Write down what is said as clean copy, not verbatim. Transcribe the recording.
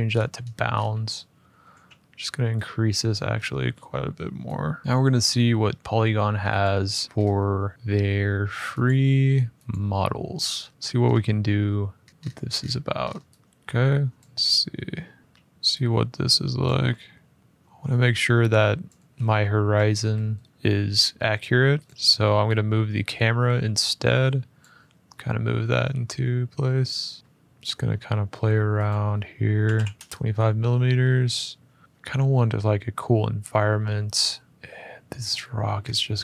Change that to bounds. Just going to increase this actually quite a bit more. Now we're going to see what Polygon has for their free models. See what we can do, what this is about. Okay, let's see what this is like. I want to make sure that my horizon is accurate. So I'm going to move the camera instead. Kind of move that into place. Just going to kind of play around here. 25 millimeters. Kind of wanted like a cool environment. This rock is just